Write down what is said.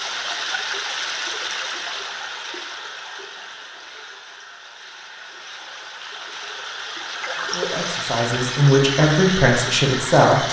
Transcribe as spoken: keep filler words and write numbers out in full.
Exercises in which every prince should excel